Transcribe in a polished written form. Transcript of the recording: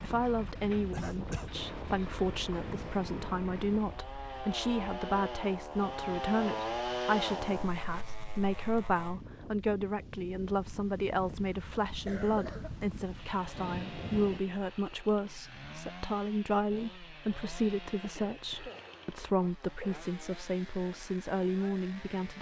If I loved any woman, which, thank fortune, at this present time I do not, and she had the bad taste not to return it, I should take my hat, make her a bow, and go directly and love somebody else made of flesh and blood, instead of cast iron." "You will be hurt much worse," said Tarling dryly, and proceeded to the search. The throng of the precincts of St. Paul's since early morning began to